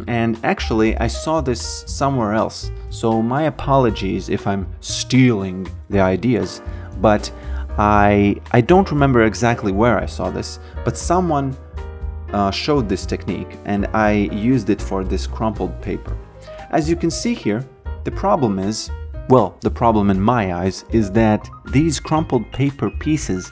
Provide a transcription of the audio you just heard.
And actually, I saw this somewhere else, so my apologies if I'm stealing the ideas, but I don't remember exactly where I saw this, but someone showed this technique and I used it for this crumpled paper. As you can see here, the problem is, well, the problem in my eyes is that these crumpled paper pieces